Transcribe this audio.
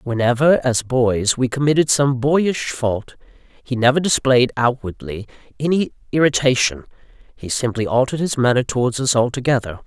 Whenever, as boys, we committed some boyish fault, he never displayed outwardly any irritation. He simply altered his manner towards us altogether.